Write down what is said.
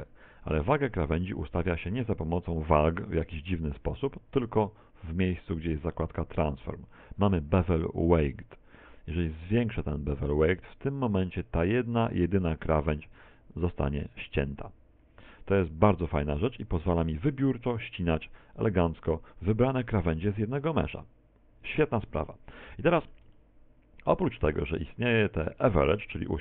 Ale wagę krawędzi ustawia się nie za pomocą wag w jakiś dziwny sposób, tylko w miejscu, gdzie jest zakładka Transform. Mamy bevel weight. Jeżeli zwiększę ten bevel weight, w tym momencie ta jedyna krawędź zostanie ścięta. To jest bardzo fajna rzecz i pozwala mi wybiórczo ścinać elegancko wybrane krawędzie z jednego mesza. Świetna sprawa. I teraz oprócz tego, że istnieje te average, czyli